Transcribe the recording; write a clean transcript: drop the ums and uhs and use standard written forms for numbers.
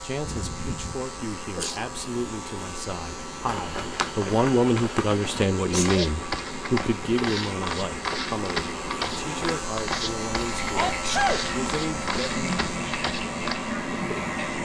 Jansen's pitchfork you here absolutely to my side. I, the one woman who could understand what you mean, who could give you a moment of life. Emily, teacher of art in a London school.